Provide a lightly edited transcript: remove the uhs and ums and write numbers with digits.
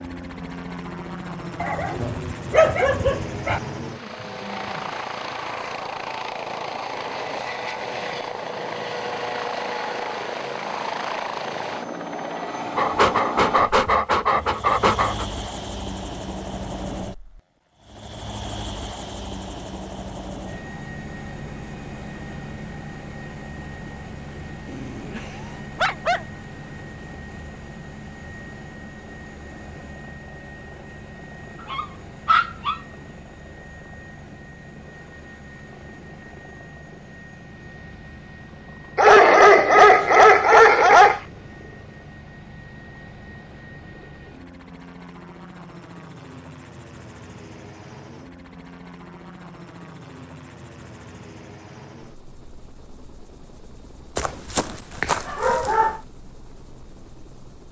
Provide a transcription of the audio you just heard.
(no speech)